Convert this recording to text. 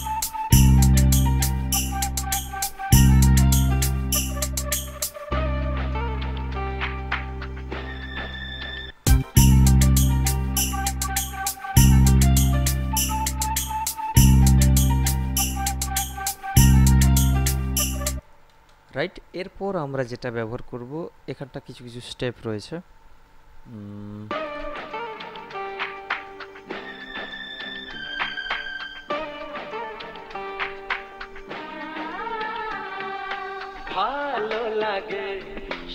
Right, এরপর আমরা যেটা ব্যবহার করব, এখানটা কিছু কিছু স্টেপ রয়েছে। ভালো লাগে